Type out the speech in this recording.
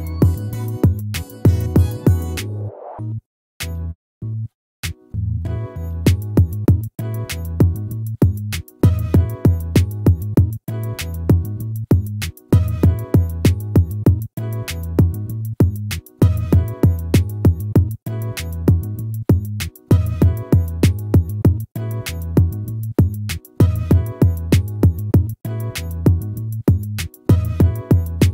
(no speech)